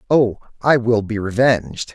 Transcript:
Oh, I will be revenged.